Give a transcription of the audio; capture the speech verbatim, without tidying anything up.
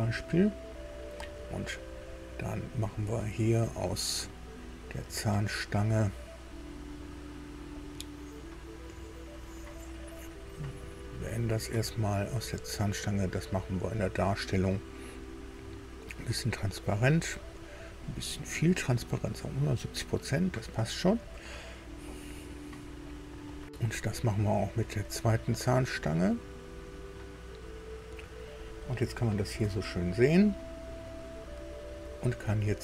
Beispiel. Und dann machen wir hier aus der Zahnstange beenden das erstmal aus der Zahnstange. Das machen wir in der Darstellung ein bisschen transparent, ein bisschen viel Transparenz, siebzig Prozent, das passt schon. Und das machen wir auch mit der zweiten Zahnstange. Und jetzt kann man das hier so schön sehen und kann jetzt